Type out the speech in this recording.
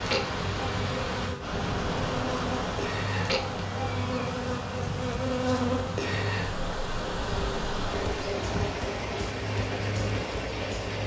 (no speech)